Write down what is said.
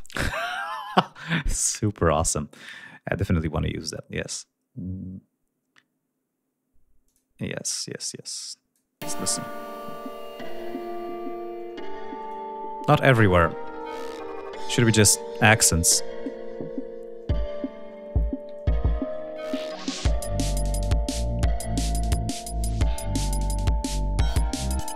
Super awesome. I definitely want to use that. Yes. Yes. Let's listen. Not everywhere. Should be just accents.